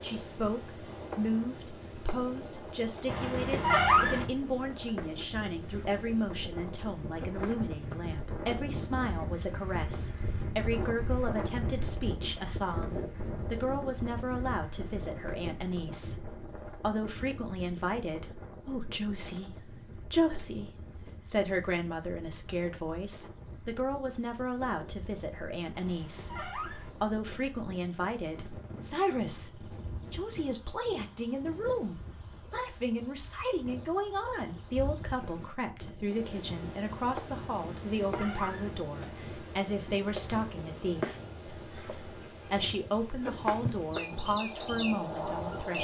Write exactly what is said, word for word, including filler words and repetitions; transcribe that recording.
She spoke, moved, posed, gesticulated, with an inborn genius shining through every motion and tone like an illuminating lamp. Every smile was a caress, every gurgle of attempted speech a song. The girl was never allowed to visit her Aunt Annice. Although frequently invited, "Oh, Josie, Josie," said her grandmother in a scared voice. The girl was never allowed to visit her Aunt Annice. Although frequently invited, "Cyrus, Josie is play acting in the room, laughing and reciting and going on." The old couple crept through the kitchen and across the hall to the open parlor door, as if they were stalking a thief. As she opened the hall door and paused for a moment on the threshold,